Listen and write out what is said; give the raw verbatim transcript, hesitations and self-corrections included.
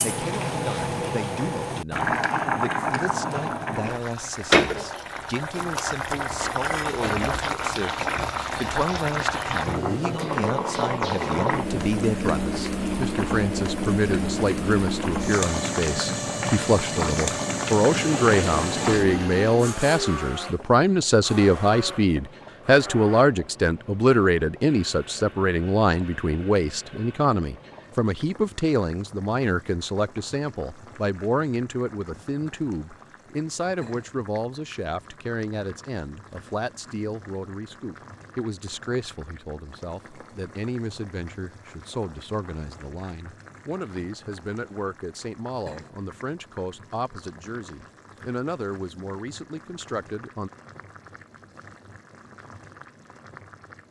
They cannot deny, they do not deny, that for this night they are our sisters, gentle or simple, scholarly or illiterate searchers. For twelve hours to come, we on the outside have longed to be their brothers. Mister Francis permitted a slight grimace to appear on his face. He flushed a little. For ocean greyhounds carrying mail and passengers, the prime necessity of high speed has to a large extent obliterated any such separating line between waste and economy. From a heap of tailings, the miner can select a sample by boring into it with a thin tube, inside of which revolves a shaft carrying at its end a flat steel rotary scoop. It was disgraceful, he told himself, that any misadventure should so disorganize the line. One of these has been at work at Saint Malo on the French coast opposite Jersey, and another was more recently constructed on